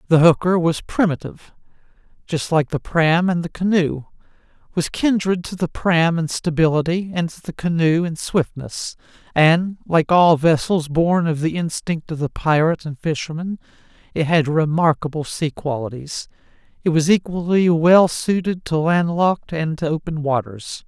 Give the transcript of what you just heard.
The hooker was primitive, just like the pram and the canoe, was kindred to the pram in stability and to the canoe in swiftness, and, like all vessels born of the instinct of the pirate and fisherman, it had remarkable sea qualities. It was equally well suited to landlocked and to open waters.